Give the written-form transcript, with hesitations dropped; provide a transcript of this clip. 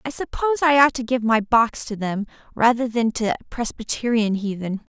I suppose I ought to give my box to them rather than to Presbyterian heathen.